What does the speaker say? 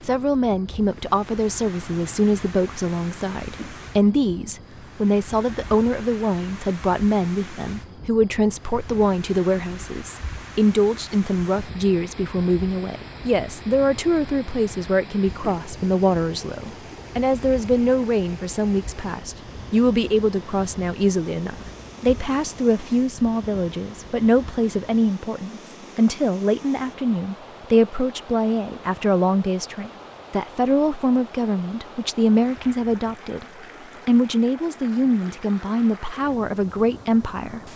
Several men came up to offer their services as soon as the boat was alongside, and these, when they saw that the owner of the wines had brought men with them who would transport the wine to the warehouses, indulged in some rough jeers before moving away. "Yes, there are 2 or 3 places where it can be crossed when the water is low, and as there has been no rain for some weeks past, you will be able to cross now easily enough." They passed through a few small villages, but no place of any importance, until, late in the afternoon, they approached Blaye after a long day's tramp. That federal form of government which the Americans have adopted, and which enables the Union to combine the power of a great empire